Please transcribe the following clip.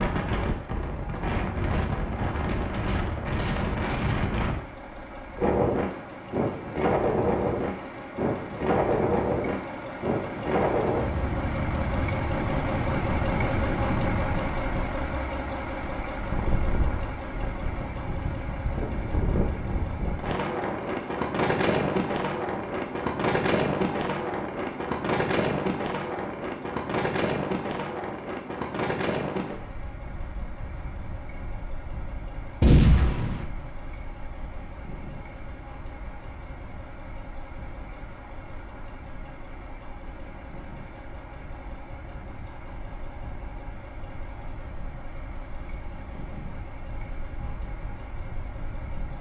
(no speech)